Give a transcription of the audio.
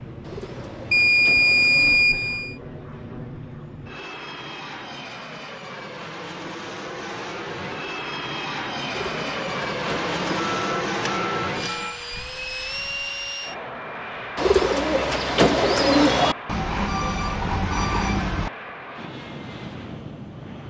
(no speech)